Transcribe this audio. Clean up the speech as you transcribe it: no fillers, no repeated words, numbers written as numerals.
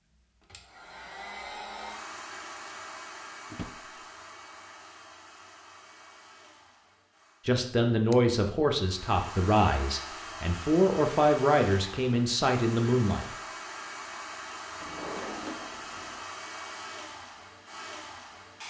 Just then the noise of horses topped the rise, and 4 or 5 riders came in sight in the moonlight.